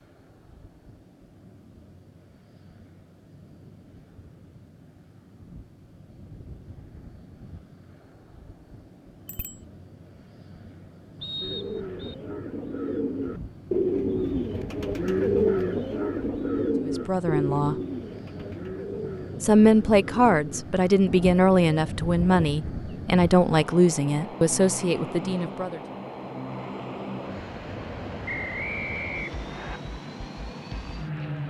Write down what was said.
His brother-in-law. Some men play cards, but I didn't begin early enough to win money, and I don't like losing it. To associate with the Dean of Brotherton.